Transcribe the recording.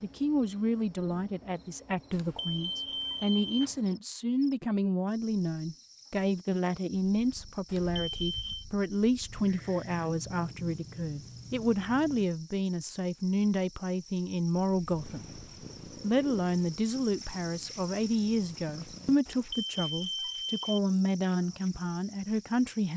The king was really delighted at this act of the queen's, and the incident, soon becoming widely known, gave the latter immense popularity for at least 24 hours after it occurred. It would hardly have been a safe noonday plaything in moral Gotham, let alone the dissolute Paris of 80 years ago. Rumour took the trouble to call on Madame Campan at her country house